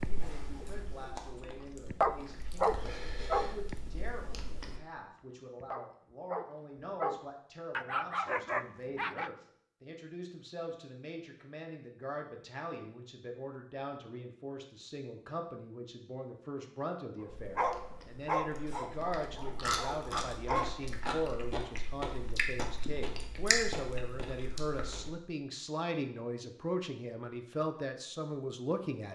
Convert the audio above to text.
Which would allow Lord only knows what terrible monsters to invade the Earth. They introduced themselves to the major commanding the Guard Battalion, which had been ordered down to reinforce the single company which had borne the first brunt of the affair, and then interviewed the guards who had been routed by the unseen horror which was haunting the famous cave. Swears, however, that he heard a slipping, sliding noise approaching him, and he felt that someone was looking at him.